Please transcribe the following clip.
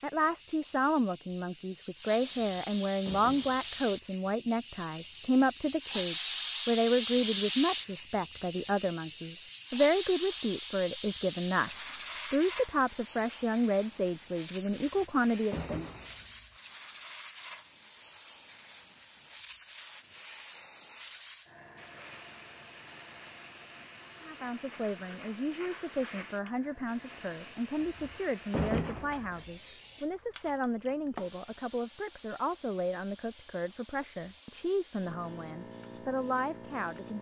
At last 2 solemn-looking monkeys with gray hair and wearing long black coats and white neckties came up to the cage, where they were greeted with much respect by the other monkeys. A very good receipt for it is given thus. Bruise the tops of fresh young red sage leaves with an equal quantity of spinach. Ounce of flavoring is usually sufficient for 100 pounds of curd and can be secured from dairy supply houses. When this is set on the draining table, a couple of bricks are also laid on the cooked curd for pressure. Cheese from the homeland, but a live cow to